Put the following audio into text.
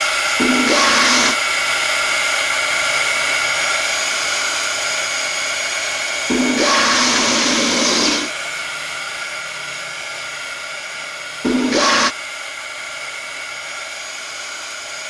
(no speech)